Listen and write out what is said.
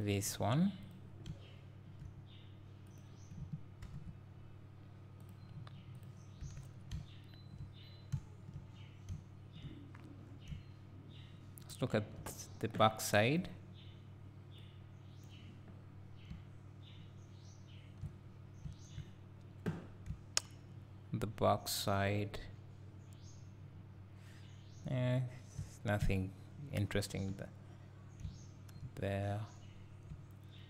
this one. Let's look at the back side. The back side, nothing interesting there.